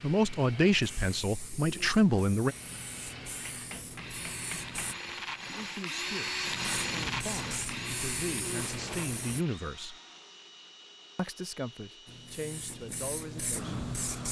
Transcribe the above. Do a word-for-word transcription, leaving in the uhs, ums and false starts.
The most audacious pencil might tremble in the rain. The infinite spirit, the Father, who pervades and sustains the universe. Max discomfort changed to a dull resignation.